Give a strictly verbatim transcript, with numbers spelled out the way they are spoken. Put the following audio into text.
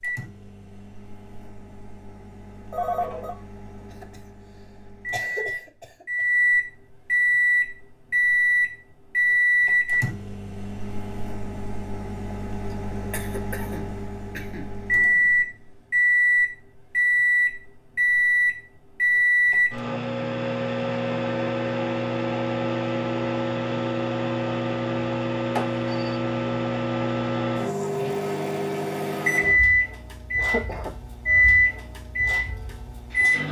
(no speech)